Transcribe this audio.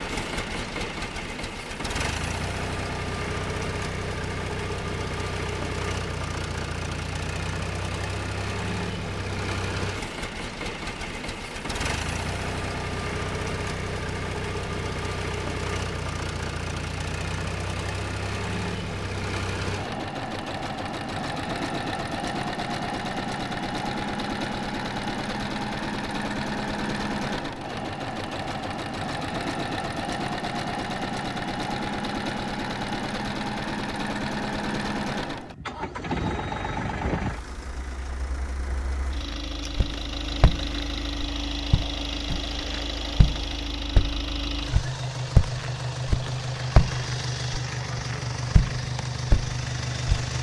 (no speech)